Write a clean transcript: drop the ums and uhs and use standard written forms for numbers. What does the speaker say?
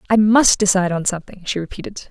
I must decide on something, she repeated.